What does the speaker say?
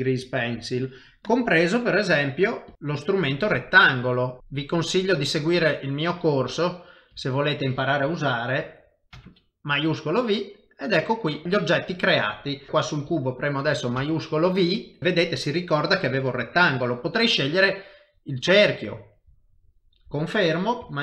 Grease Pencil, compreso per esempio lo strumento rettangolo. Vi consiglio di seguire il mio corso se volete imparare a usare maiuscolo V, ed ecco qui gli oggetti creati. Qua sul cubo premo adesso maiuscolo V, vedete si ricorda che avevo il rettangolo, potrei scegliere il cerchio, confermo,